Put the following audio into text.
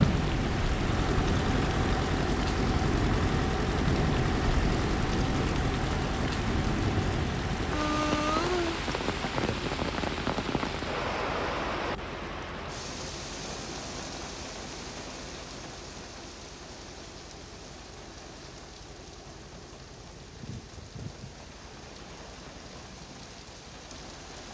(no speech)